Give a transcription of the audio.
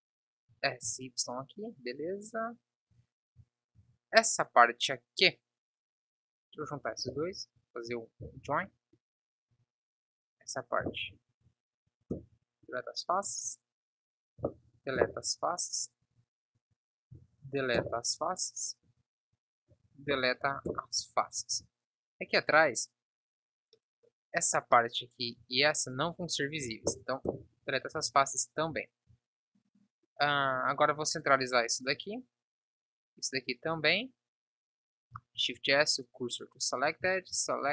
SY aqui, beleza. Essa parte aqui, deixa eu juntar esses dois, fazer o join. Essa parte, deleta as faces, deleta as faces, deleta as faces, deleta as faces. Aqui atrás, essa parte aqui e essa não vão ser visíveis, então deleta essas faces também. Agora eu vou centralizar isso daqui também. Shift S, o cursor to selected, select